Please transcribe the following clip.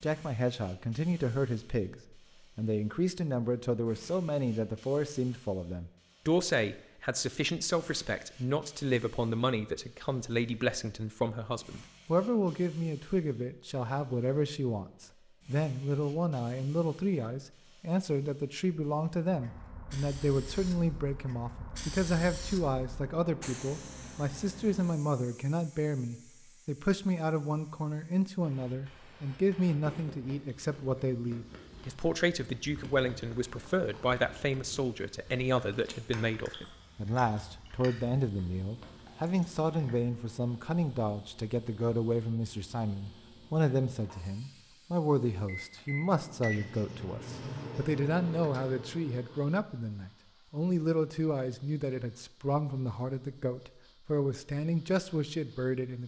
Jack my Hedgehog continued to herd his pigs, and they increased in number until there were so many that the forest seemed full of them. D'Orsay had sufficient self-respect not to live upon the money that had come to Lady Blessington from her husband. Whoever will give me a twig of it shall have whatever she wants. Then Little One Eye and Little Three Eyes answered that the tree belonged to them, and that they would certainly break him off. Because I have 2 eyes like other people, my sisters and my mother cannot bear me. They push me out of one corner into another, and give me nothing to eat except what they leave. His portrait of the Duke of Wellington was preferred by that famous soldier to any other that had been made of him. At last, toward the end of the meal, having sought in vain for some cunning dodge to get the goat away from Mr. Simon, one of them said to him, "My worthy host, you must sell your goat to us." But they did not know how the tree had grown up in the night. Only Little Two Eyes knew that it had sprung from the heart of the goat, for it was standing just where she had buried it in the